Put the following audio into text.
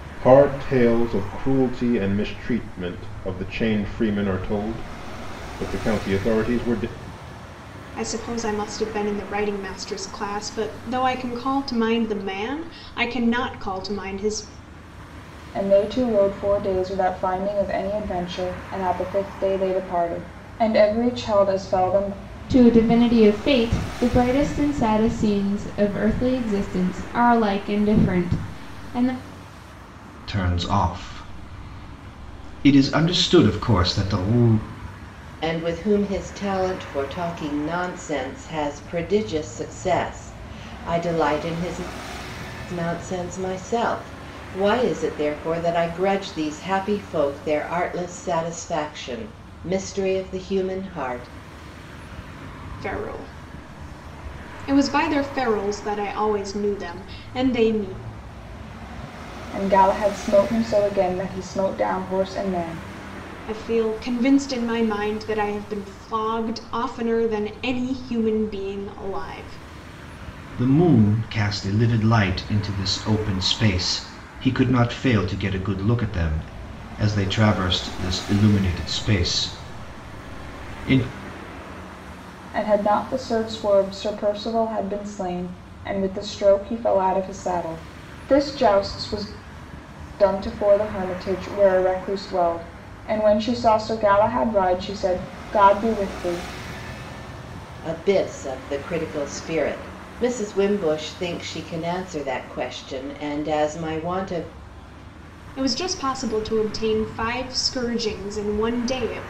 Hard tales of cruelty and mistreatment of the chained freemen are told, but the county authorities were I suppose I must have been in the writing master's class, but though I can call to mind the man, I cannot call to mind his... And they two rode 4 days without finding of any adventure, and at the 5th day they departed. And every child as fell them to a divinity of fate, the brightest and saddest scenes of earthly existence are alike indifferent, and the turns off. It is understood, of course, that the rule and with whom his talent for talking nonsense has prodigious success. I delight in his nonsense myself. Why is it, therefore, that I grudge these happy folk their artless satisfaction? Mystery of the human heart. Ferule. It was by their ferules that I always knew them, and they me. And Galahad smote him so again that he smote down horse and man. I feel convinced in my mind that I have been flogged oftener than any human being alive. The moon cast a livid light into this open space. He could not fail to get a good look at them as they traversed this illuminated space. And had not the sword swerved, Sir Percival had been slain, and with the stroke he fell out of his saddle. This jousts was done tofore the hermitage where a recluse dwelled. And when she saw Sir Galahad ride, she said, God be with thee. Abyss of the critical spirit. Mrs. Wimbush thinks she can answer that question, and as my want of... It was just possible to obtain 5 scourgings in 1 day